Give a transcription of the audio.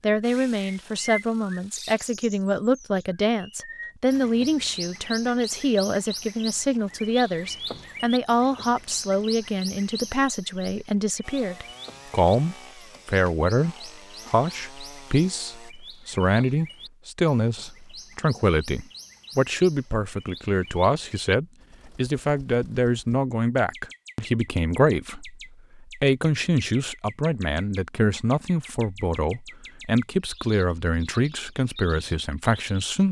There they remained for several moments, executing what looked like a dance. Then the leading shoe turned on its heel as if giving a signal to the others, and they all hopped slowly again into the passageway and disappeared. Calm, fair weather, hush, peace, serenity, stillness, tranquility. What should be perfectly clear to us, he said, is the fact that there is no going back. He became grave. A conscientious, upright man that cares nothing for Bodo and keeps clear of their intrigues, conspiracies, and factions soon